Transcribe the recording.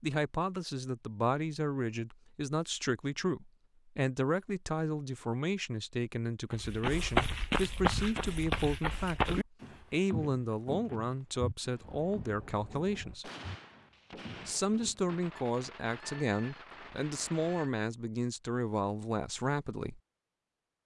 The hypothesis that the bodies are rigid is not strictly true, and directly tidal deformation is taken into consideration, is perceived to be a potent factor, able in the long run to upset all their calculations. Some disturbing cause acts again, and the smaller mass begins to revolve less rapidly.